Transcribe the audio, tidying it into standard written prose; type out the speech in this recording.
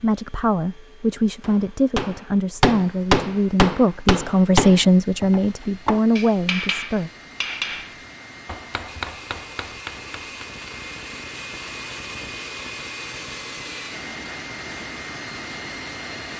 magic power, which we should find it difficult to understand were we to read in a book these conversations which are made to be borne away and dispersed.